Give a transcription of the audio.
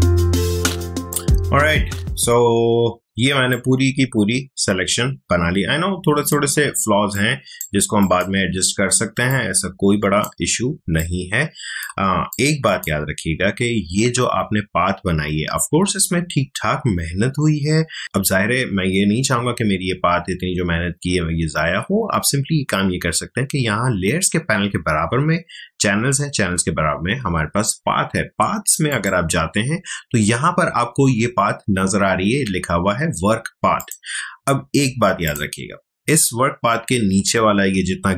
Alright, सो ये मैंने पूरी की पूरी सिलेक्शन बना ली। आई नो थोड़े थोड़े से फ्लॉज हैं जिसको हम बाद में एडजस्ट कर सकते हैं, ऐसा कोई बड़ा इशू नहीं है। एक बात याद रखिएगा कि ये जो आपने पाथ बनाई है, ऑफ कोर्स इसमें ठीक ठाक मेहनत हुई है। अब जाहिर है मैं ये नहीं चाहूंगा कि मेरी ये पाथ इतनी जो मेहनत की है ये जाया हो। आप सिंपली ये काम ये कर सकते हैं कि यहाँ लेयर्स के पैनल के बराबर में चैनल्स हैं, चैनल्स के बराबर में हमारे पास पाथ है। पाथ्स में अगर आप जाते हैं तो यहाँ पर आपको ये पाथ नजर आ रही है, लिखा हुआ है वर्क पाथ। अब एक बात याद रखिएगा, इस वर्क पाथ के नीचे वाला ये जितना